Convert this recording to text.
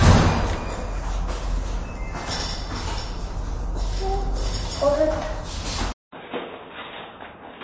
(no speech)